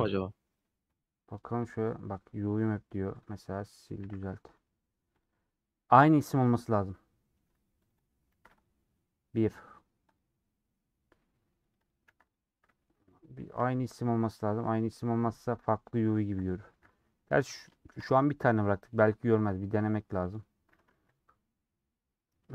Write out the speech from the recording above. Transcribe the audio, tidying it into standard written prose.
acaba? Bakalım şöyle. Bak UV map diyor. Mesela sil düzelt. Aynı isim olması lazım. 1. Aynı isim olması lazım. Aynı isim olmazsa farklı UV gibi görür. Gerçi şu an bir tane bıraktık. Belki görmez. Bir denemek lazım.